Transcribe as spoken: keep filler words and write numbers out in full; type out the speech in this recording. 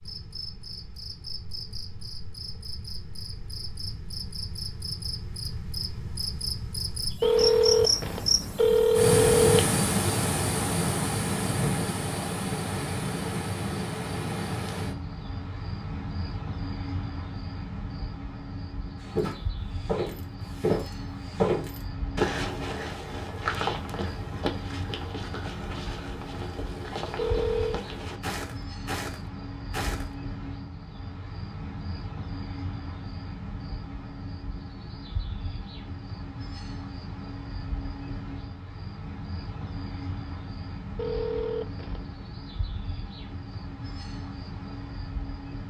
(no speech)